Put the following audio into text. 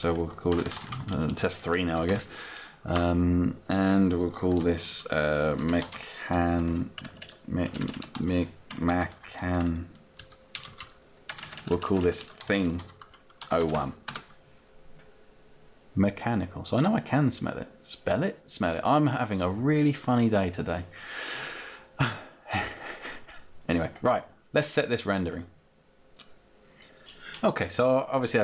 So we'll call this test 3 now, I guess. And we'll call this we'll call this thing 01. Mechanical. So I know I can smell it. Spell it? Smell it. I'm having a really funny day today. Anyway, right. Let's set this rendering. Okay, so obviously